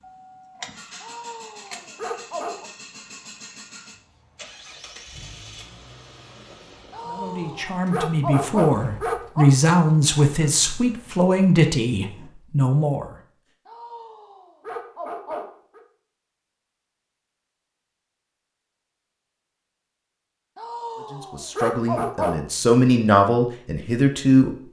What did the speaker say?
Melody charmed me before resounds with his sweet flowing ditty no more. Was struggling amid so many novel and hitherto